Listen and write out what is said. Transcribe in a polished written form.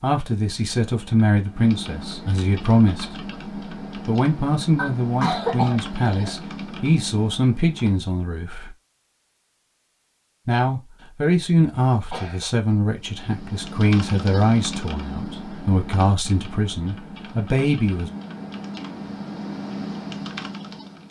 After this he set off to marry the princess, as he had promised. But when passing by the White Queen's palace, he saw some pigeons on the roof. Now, very soon after the 7 wretched hapless queens had their eyes torn out and were cast into prison, a baby was